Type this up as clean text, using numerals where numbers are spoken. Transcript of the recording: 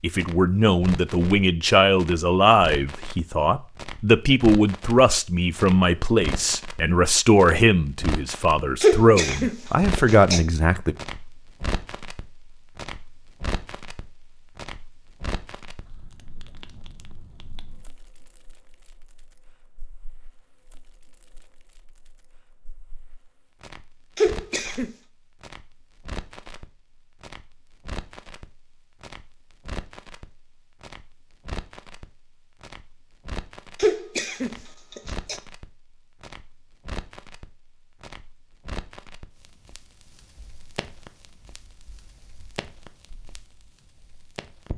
If it were known that the winged child is alive, he thought, the people would thrust me from my place and restore him to his father's throne. I have forgotten exactly.